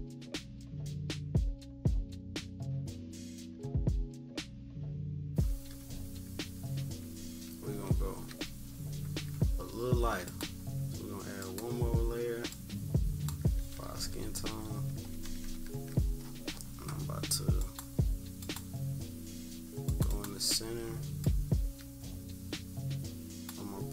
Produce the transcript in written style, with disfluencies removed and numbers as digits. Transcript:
We're gonna go a little lighter. So we're gonna add one more layer for our skin tone. And I'm about to go in the center of my